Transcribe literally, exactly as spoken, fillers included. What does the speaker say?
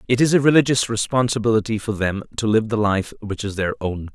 It is a religious responsibility for them to live the life which is their own.